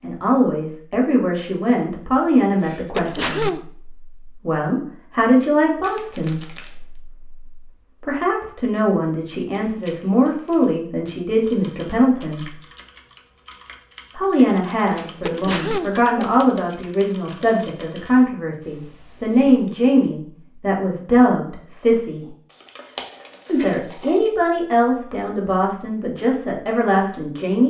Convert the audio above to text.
And always, everywhere she went, Pollyanna met the question: "Well, how did you like Boston?" Perhaps to no one did she answer this more fully than she did to Mr. Pendleton. Pollyanna had, for the moment, forgotten all about the original subject of the controversy, the name Jamie that was dubbed Cissy. "Wasn't there anybody else down to Boston but just that everlastin' Jamie?"